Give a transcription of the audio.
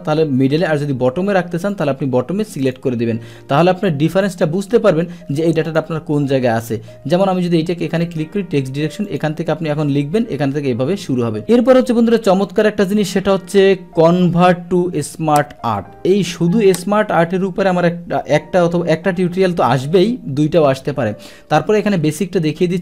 তাহলে মিডলে, আর যদি বটমে রাখতে চান তাহলে আপনি বটমে সিলেক্ট করে দেবেন। তাহলে আপনার ডিফারেন্সটা বুঝতে পারবেন যে এই ডাটাটা আপনার কোন জায়গায় আছে। যেমন আমি যদি এইটাকে এখানে ক্লিক করি টেক্সট ডিরেকশন, এখান থেকে আপনি এখন লিখবেন, এখান থেকে এইভাবে শুরু হবে। এরপর হচ্ছে বন্ধুরা চমৎকার একটা জিনিস, সেটা হচ্ছে কনভার্ট টু স্মার্ট আর্ট। এই শুধু স্মার্ট আর্টের উপরে আমার একটা অথবা একটা টিউটোরিয়াল তো আসবেই, দুইটাও আসতে পারে। তারপরে এখানে বেসিকটা দেখিয়ে দিচ্ছি।